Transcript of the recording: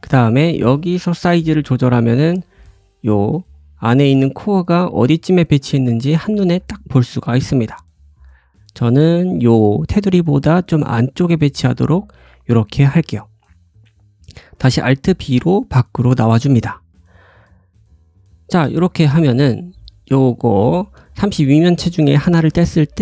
그 다음에 여기서 사이즈를 조절하면은 요 안에 있는 코어가 어디쯤에 배치했는지 한눈에 딱 볼 수가 있습니다. 저는 요 테두리보다 좀 안쪽에 배치하도록 이렇게 할게요. 다시 Alt B로 밖으로 나와줍니다. 자, 이렇게 하면은 요거 32면체 중에 하나를 뗐을 때